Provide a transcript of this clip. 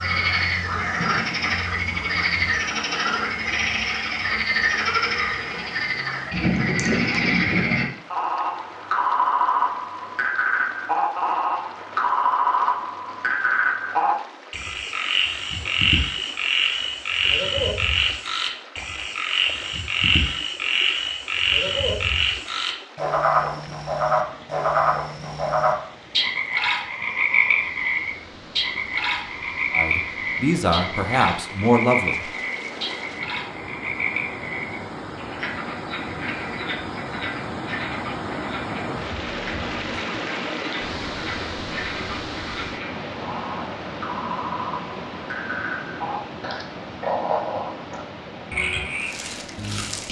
These are, perhaps, more lovely.